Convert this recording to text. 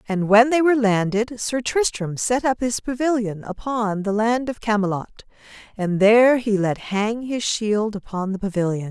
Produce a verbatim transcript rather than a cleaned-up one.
And when they were landed, Sir Tristram set up his pavilion upon the land of Camelot, and there he let hang his shield upon the pavilion.